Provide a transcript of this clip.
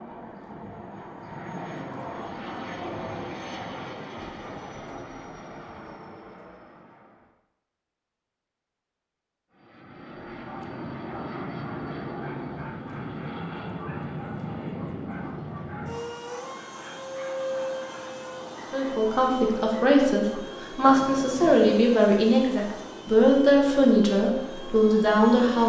Therefore, conflict of races must necessarily be very inexact. Burn their furniture, pull down their houses,